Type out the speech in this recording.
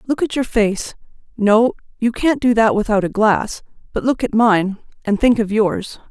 Look at your face. No, you can't do that without a glass, but look at mine, and think of yours.